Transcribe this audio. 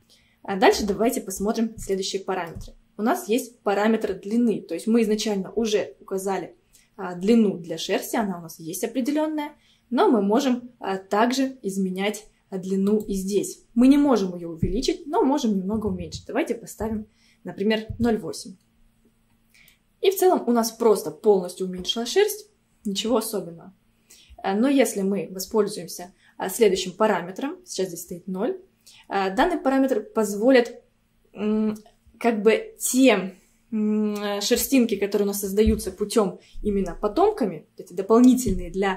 А дальше давайте посмотрим следующие параметры. У нас есть параметр длины, то есть мы изначально уже указали длину для шерсти, она у нас есть определенная, но мы можем также изменять длину и здесь. Мы не можем ее увеличить, но можем немного уменьшить. Давайте поставим, например, 0,8. И в целом у нас просто полностью уменьшилась шерсть, ничего особенного. Но если мы воспользуемся следующим параметром, сейчас здесь стоит 0, данный параметр позволит как бы те шерстинки, которые у нас создаются путем именно потомками, эти дополнительные для